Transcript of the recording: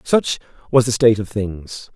Such was the state of things.